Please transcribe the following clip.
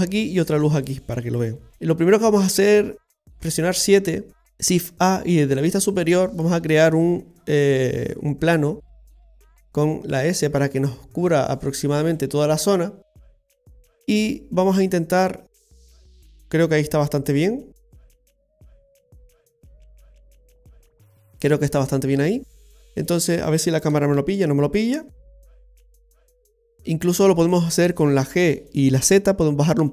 aquí y otra luz aquí para que lo vean. Y lo primero que vamos a hacer, presionar 7, Shift A, y desde la vista superior vamos a crear un plano con la S para que nos cubra aproximadamente toda la zona. Y vamos a intentar, creo que ahí está bastante bien. Creo que está bastante bien ahí. Entonces a ver si la cámara me lo pilla, no me lo pilla. Incluso lo podemos hacer con la G y la Z, podemos bajarlo